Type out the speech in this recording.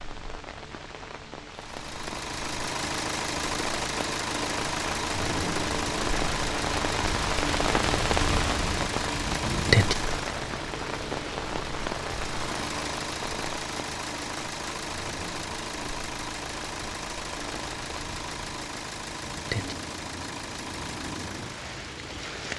(no speech)